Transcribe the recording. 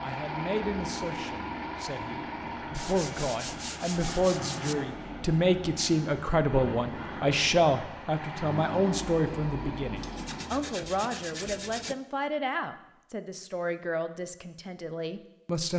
"I have made an assertion," said he, "before God and before this jury, to make it seem a credible one. I shall have to tell my own story from the beginning." "Uncle Roger would have let them fight it out," said the story girl discontentedly. "Must